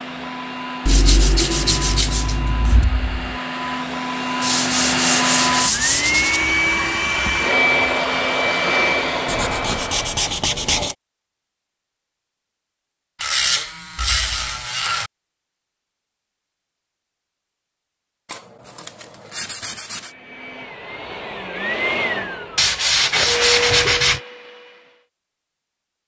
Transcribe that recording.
(no speech)